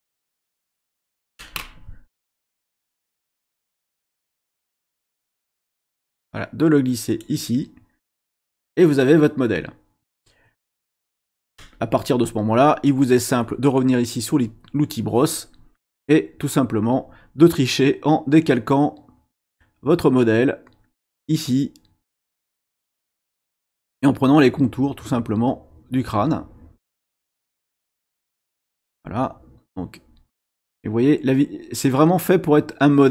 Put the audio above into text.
Voilà, de le glisser ici. Et vous avez votre modèle. À partir de ce moment-là, il vous est simple de revenir ici sur l'outil brosse et tout simplement de tricher en décalquant votre modèle ici et en prenant les contours tout simplement du crâne. Voilà, donc, et vous voyez, c'est vraiment fait pour être un modèle.